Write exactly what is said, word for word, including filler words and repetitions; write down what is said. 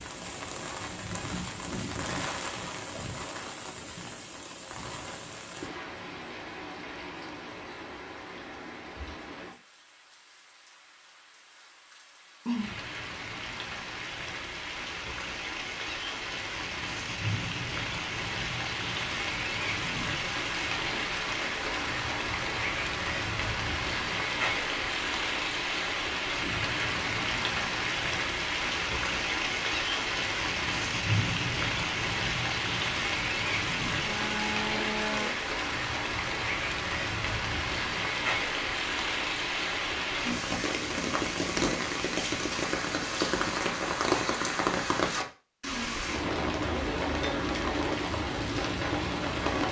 (no speech)